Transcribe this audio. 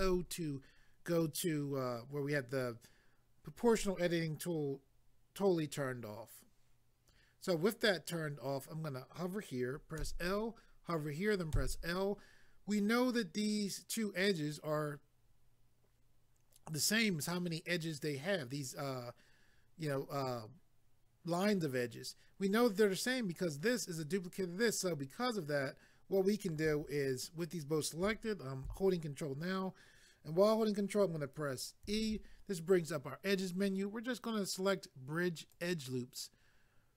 to go to where we had the proportional editing tool totally turned off. So with that turned off, I'm going to hover here, press L, hover here, then press L. We know that these two edges are the same as how many edges they have, these lines of edges. We know that they're the same because this is a duplicate of this. So because of that, what we can do is, with these both selected, I'm holding Control now, and while holding Control, I'm going to press E. This brings up our edges menu. We're just going to select Bridge Edge Loops